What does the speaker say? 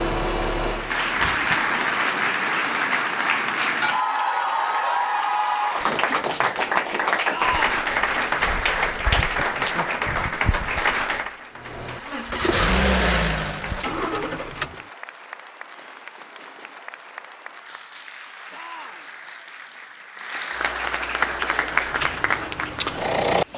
(no speech)